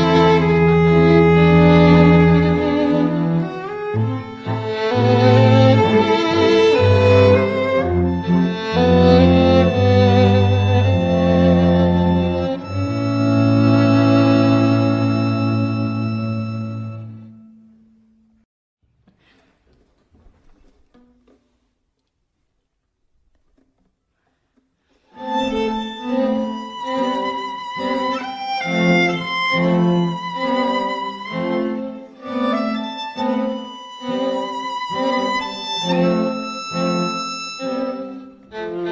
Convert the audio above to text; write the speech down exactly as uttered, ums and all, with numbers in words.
(no speech)